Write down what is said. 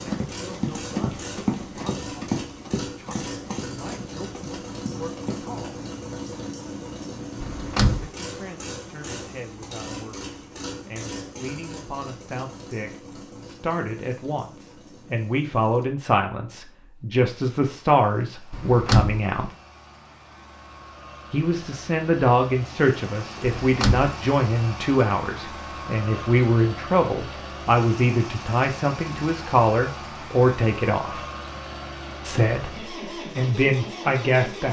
Don't know much. I don't know work at all. Francis turned his head without a word, and, leaning upon a stout stick, started at once, and we followed in silence, just as the stars were coming out. He was to send the dog in search of us if we did not join him in 2 hours, and if we were in trouble, I was either to tie something to his collar or take it off. Said, and then I gasped out,